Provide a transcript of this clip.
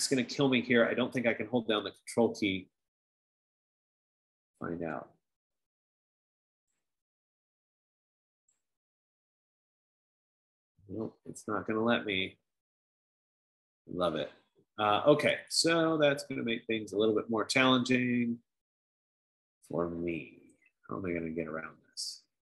going to kill me here. I don't think I can hold down the control key. Find out. Nope, it's not going to let me. Love it. Okay, so that's going to make things a little bit more challenging for me. How am I going to get around this?